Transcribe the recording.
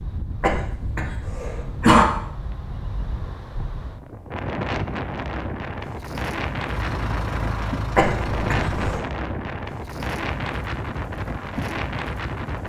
(no speech)